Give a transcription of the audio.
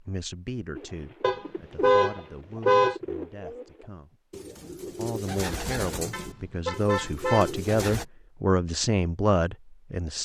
miss a beat or two at the thought of the wounds and death to come. All the more terrible because those who fought together were of the same blood and the